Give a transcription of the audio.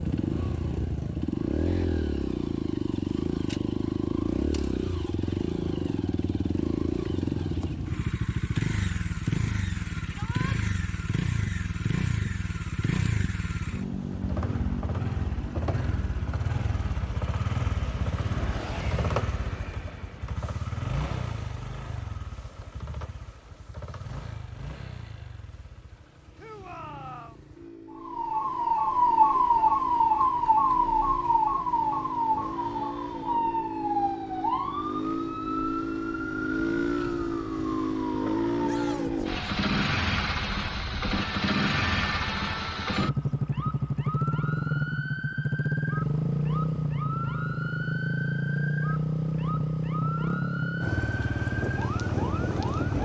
(no speech)